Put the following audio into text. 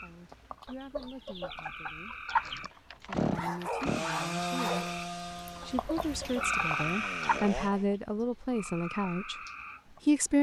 And if you haven't listened properly, she pulled her skirts together and patted a little place on the couch. He experienced